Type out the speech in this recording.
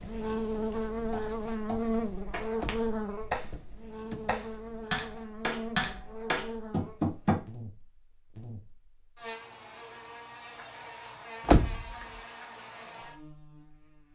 (no speech)